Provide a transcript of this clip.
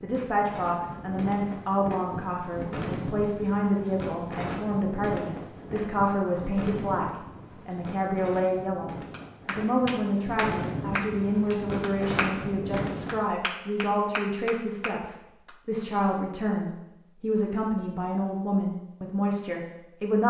The dispatch box, an immense oblong coffer, was placed behind the vehicle and formed a part of it. This coffer was painted black, and the cabriolet yellow. At the moment when the traveler, after the inward deliberations we have just described, resolved to retrace his steps, this child returned. He was accompanied by an old woman with moisture. It would not